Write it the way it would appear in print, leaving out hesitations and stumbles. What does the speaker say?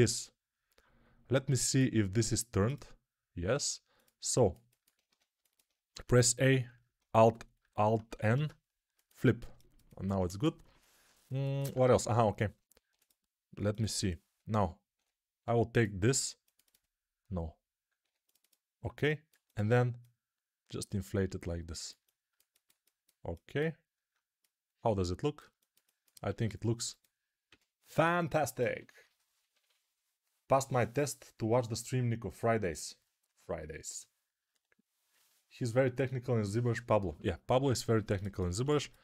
this. Let me see if this is turned. Yes. So press A, Alt N, flip. And now it's good. What else? Okay. Let me see. Now I will take this. No. Okay. And then just inflate it like this. Okay. How does it look? I think it looks fantastic. Passed my test to watch the stream, Nico. Fridays. He's very technical in ZBrush. Pablo. Yeah, Pablo is very technical in ZBrush.